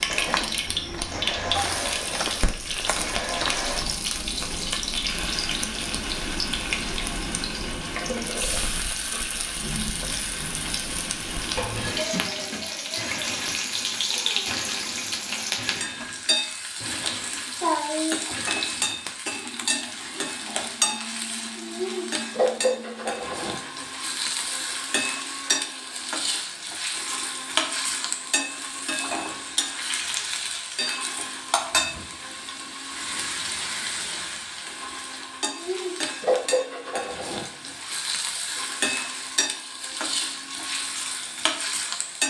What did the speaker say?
(no speech)